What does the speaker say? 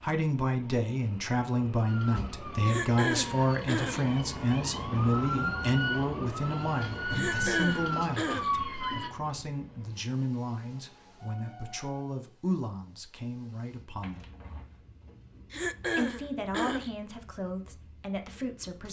Hiding by day and travelling by night, they had got as far into France as Neuilly, and were within a single mile of crossing the German lines when a patrol of Uhlans came right upon them. And see that all the hands have clothes, and that the fruits are preserved.